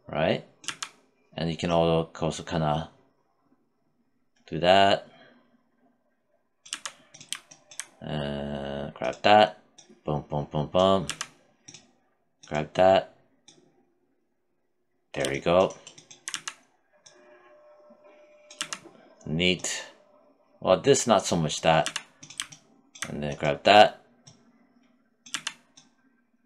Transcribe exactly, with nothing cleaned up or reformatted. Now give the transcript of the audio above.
right? And you can also kind of do that. Uh, grab that. Boom, boom, boom, boom. Grab that. There you go. Neat. Well, this not so much that. And then grab that.